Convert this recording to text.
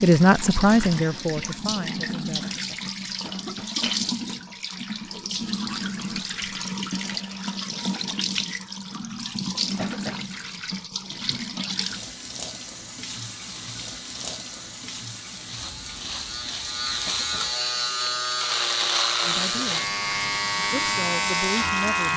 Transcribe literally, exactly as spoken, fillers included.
It is not surprising, therefore, to find that if so, the belief never